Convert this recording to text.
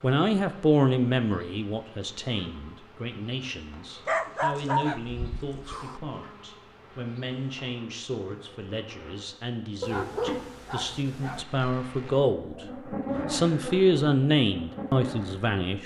When I have borne in memory what has tamed great nations, how ennobling thoughts depart, when men change swords for ledgers and desert the student's power for gold. Some fears unnamed, titles vanish,